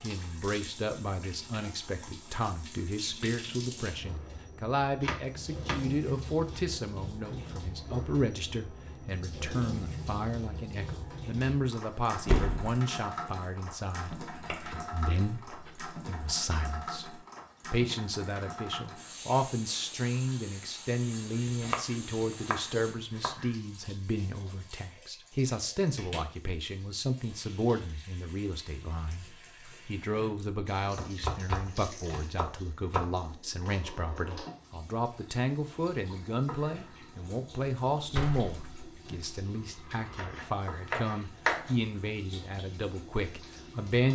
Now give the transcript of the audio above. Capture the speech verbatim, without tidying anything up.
He had braced up by this unexpected taunt to his spiritual depression. Calliope executed a fortissimo note from his upper register and returned the fire like an echo. The members of the posse heard one shot fired inside. And then there was silence. Patience of that official, often strained in extending leniency toward the disturber's misdeeds, had been overtaxed. His ostensible occupation was something subordinate in the real estate line. He drove the beguiled Easterner in buckboards out to look over lots and ranch property. "I'll drop the tanglefoot and the gunplay and won't play hoss no more." Guess the least accurate fire had come. He invaded it at a double quick, abandoned